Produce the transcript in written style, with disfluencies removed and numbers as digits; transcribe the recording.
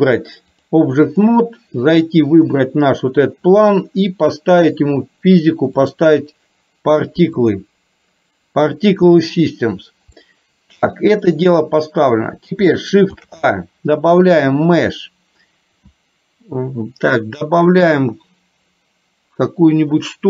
Object Mode, зайти, выбрать наш вот этот план и поставить ему физику, поставить Particle Systems. Так, это дело поставлено. Теперь Shift-A, добавляем Mesh. Так, добавляем какую-нибудь штуку.